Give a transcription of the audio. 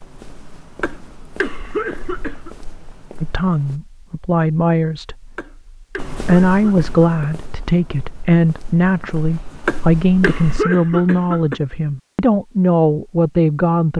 "A tongue," replied Myers, "and I was glad to take it, and, naturally, I gained a considerable knowledge of him. I don't know what they've gone through